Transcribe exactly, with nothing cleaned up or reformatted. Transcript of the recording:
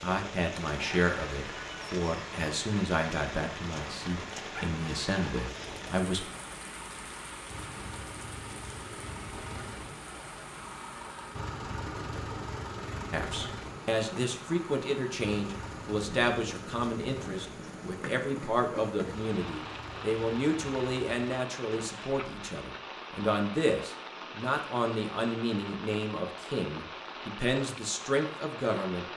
I had my share of it, for as soon as I got back to my seat in the assembly, I was as this frequent interchange will establish a common interest with every part of the community. They will mutually and naturally support each other, and on this, not on the unmeaning name of king, depends the strength of government